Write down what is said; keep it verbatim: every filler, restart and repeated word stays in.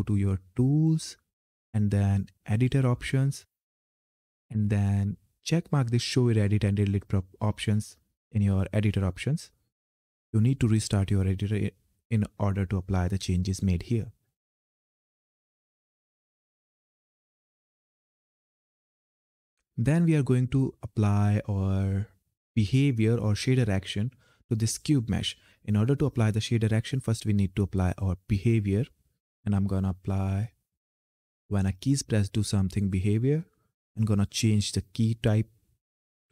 to your tools and then editor options, and then check mark this show edit and delete options in your editor options. You need to restart your editor in order to apply the changes made here. Then we are going to apply our behavior or shader action to this cube mesh. In order to apply the shader action, first we need to apply our behavior, and I'm gonna apply when a key is pressed do something behavior. I'm gonna change the key type